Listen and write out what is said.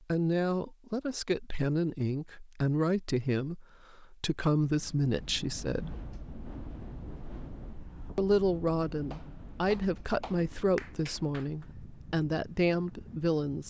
And now let us get pen and ink and write to him to come this minute," she said. "Poor little Rawdon, I'd have cut my throat this morning, and that damned villain's